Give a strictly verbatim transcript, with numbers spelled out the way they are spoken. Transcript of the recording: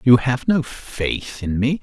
You have no faith in me.